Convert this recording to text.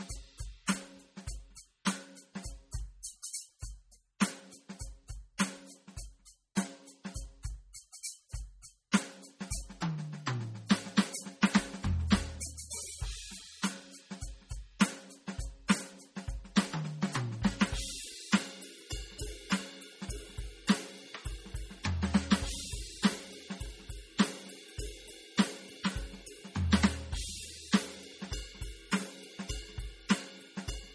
(no speech)